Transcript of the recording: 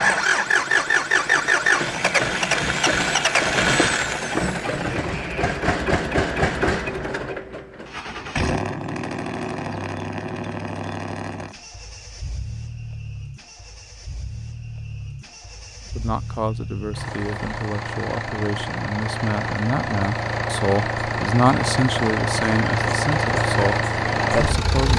Would not cause a diversity of intellectual operation in this map and that map. Soul is not essentially the same as the sensitive soul, but supposing